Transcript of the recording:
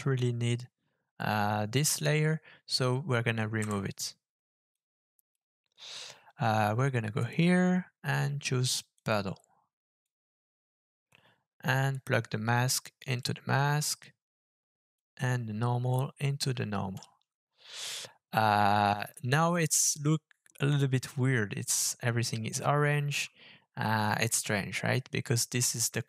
really need this layer, so we're gonna remove it. We're gonna go here and choose puddle and plug the mask into the mask and the normal into the normal. Now it's look a little bit weird. Everything is orange. It's strange, right? Because this is the